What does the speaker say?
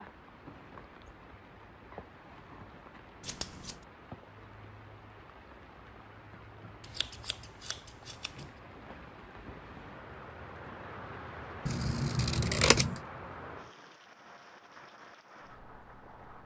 (no speech)